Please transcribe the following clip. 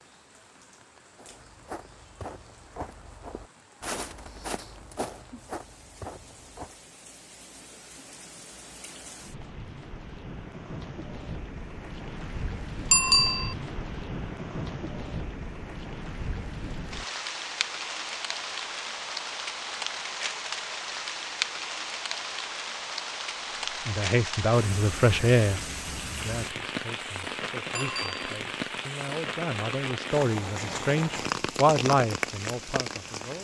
And I hastened out into the fresh air. That was so peaceful. In my old grandmother, the stories of the strange wildlife in all parts of the world.